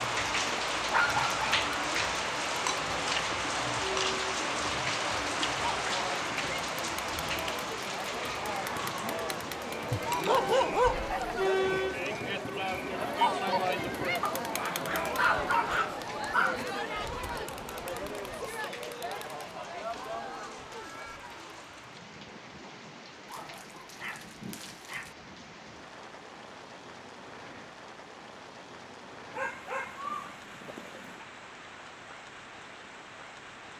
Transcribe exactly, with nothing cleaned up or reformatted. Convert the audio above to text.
(no speech)